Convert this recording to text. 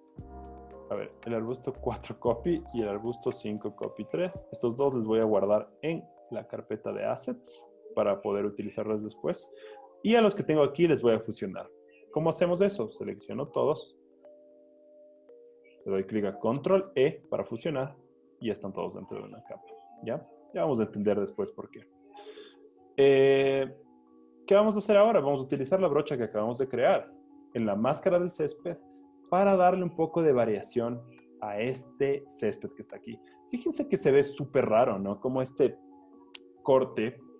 A ver, el arbusto 4 copy y el arbusto 5 copy 3. Estos dos les voy a guardar en la carpeta de assets para poder utilizarlos después. Y a los que tengo aquí les voy a fusionar. ¿Cómo hacemos eso? Selecciono todos. Le doy clic a Control E para fusionar y ya están todos dentro de una capa. ¿Ya? Ya vamos a entender después por qué. ¿Qué vamos a hacer ahora? Vamos a utilizar la brocha que acabamos de crear en la máscara del césped para darle un poco de variación a este césped que está aquí. Fíjense que se ve súper raro, ¿no? Como este corte